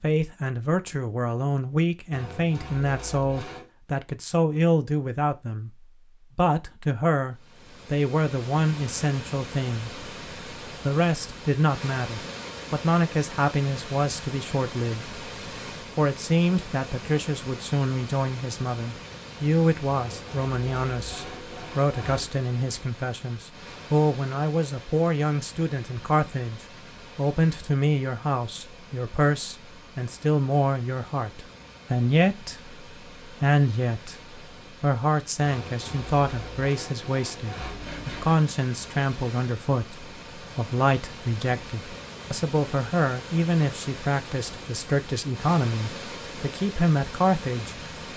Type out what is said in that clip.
Faith and virtue were alone weak and faint in that soul that could so ill do without them; but to her they were the one essential thing. The rest did not matter. But Monica's happiness was to be short lived, for it seemed that Patricius would soon rejoin his mother. "You it was, Romanianus," wrote Augustine in his Confessions, "who, when I was a poor young student in Carthage, opened to me your house, your purse, and still more your heart." And yet, her heart sank as she thought of graces wasted, of conscience trampled underfoot, of light rejected. Possible for her, even if she practiced the strictest economy, to keep him at Carthage